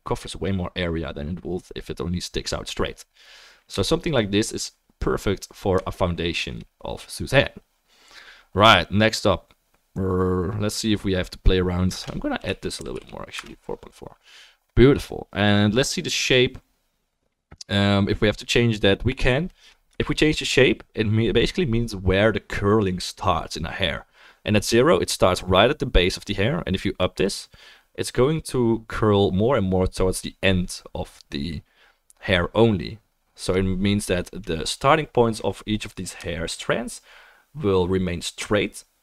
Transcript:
covers way more area than it would if it only sticks out straight. So something like this is perfect for a foundation of Suzanne. Right, next up, let's see if we have to play around. I'm gonna add this a little bit more actually, 4.4. Beautiful. And let's see the shape. If we have to change that, we can. If we change the shape, it basically means where the curling starts in a hair. And at 0, it starts right at the base of the hair. And if you up this, it's going to curl more and more towards the end of the hair only. So it means that the starting points of each of these hair strands will remain straight,